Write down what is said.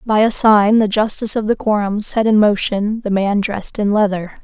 By a sign the justice of the quorum set in motion the man dressed in leather.